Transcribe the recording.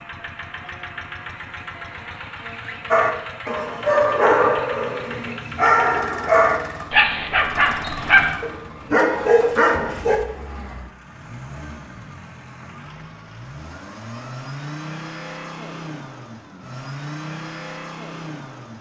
(no speech)